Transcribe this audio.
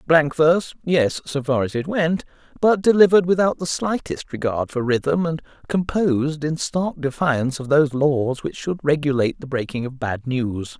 Blank verse, yes, so far as it went, but delivered without the slightest regard for rhythm and composed in stark defiance of those laws which should regulate the breaking of bad news.